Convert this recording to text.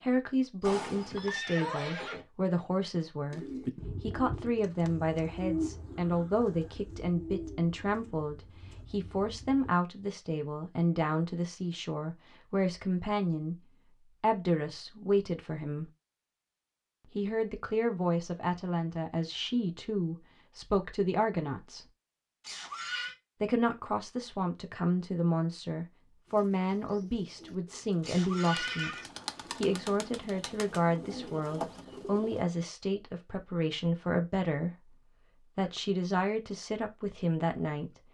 Heracles broke into the stable where the horses were. He caught 3 of them by their heads, and although they kicked and bit and trampled, he forced them out of the stable and down to the seashore, where his companion, Abderus, waited for him. He heard the clear voice of Atalanta as she, too, spoke to the Argonauts. They could not cross the swamp to come to the monster, for man or beast would sink and be lost in it. He exhorted her to regard this world only as a state of preparation for a better, that she desired to sit up with him that night